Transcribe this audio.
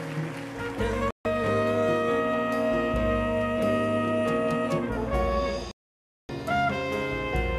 (no speech)